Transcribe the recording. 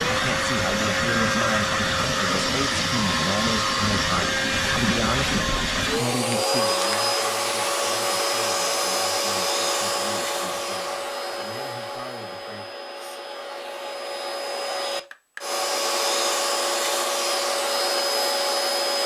I can't see how Europeans' minds can come to this whole scheme of normal in their time. To be honest with you, I can't even see it.